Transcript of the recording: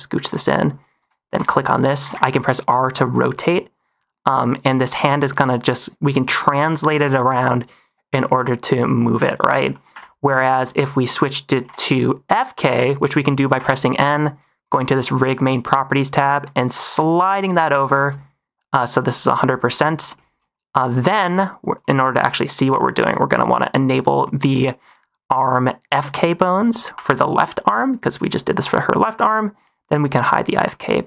scooch this in, then click on this. I can press R to rotate. And this hand is gonna we can translate it around in order to move it, right? Whereas if we switched it to FK, which we can do by pressing N, going to this Rig Main Properties tab and sliding that over, so this is 100%, then in order to actually see what we're doing, we're gonna wanna enable the arm FK bones for the left arm, because we just did this for her left arm. Then we can hide the IFK